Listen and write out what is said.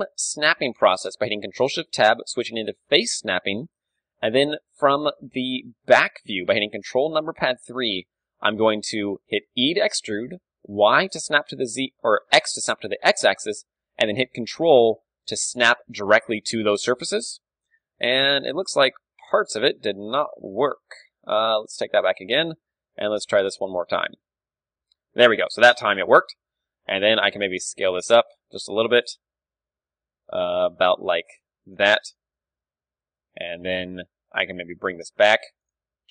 snapping process by hitting Control-Shift-Tab, switching into face snapping, and then from the back view by hitting Control number pad 3, I'm going to hit E to extrude, Y to snap to the Z, or X to snap to the X-axis, and then hit Control to snap directly to those surfaces. And it looks like parts of it did not work. Let's take that back again, and let's try this one more time. There we go. So that time it worked. And then I can maybe scale this up just a little bit, about like that. And then I can maybe bring this back